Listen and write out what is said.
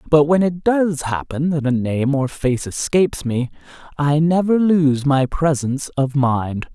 But when it does happen that a name or face escapes me, I never lose my presence of mind.